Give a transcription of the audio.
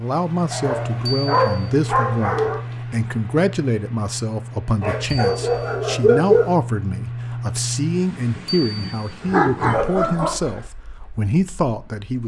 allowed myself to dwell on this woman and congratulated myself upon the chance she now offered me of seeing and hearing how he would comport himself when he thought that he was